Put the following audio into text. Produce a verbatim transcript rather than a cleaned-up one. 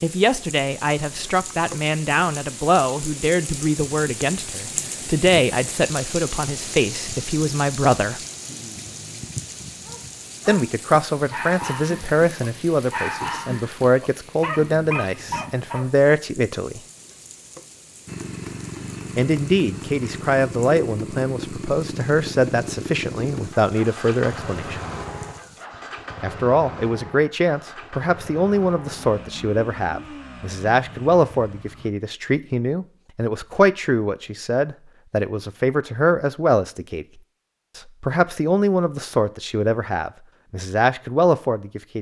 If yesterday I'd have struck that man down at a blow who dared to breathe a word against her, today I'd set my foot upon his face if he was my brother. Then we could cross over to France and visit Paris and a few other places, and before it gets cold go down to Nice, and from there to Italy. And indeed, Katie's cry of delight when the plan was proposed to her said that sufficiently, without need of further explanation. After all, it was a great chance, perhaps the only one of the sort that she would ever have. Missus Ashe could well afford to give Katie this treat, he knew, and it was quite true what she said, that it was a favor to her as well as to Katie. Perhaps the only one of the sort that she would ever have. Missus Ashe could well afford to give Katie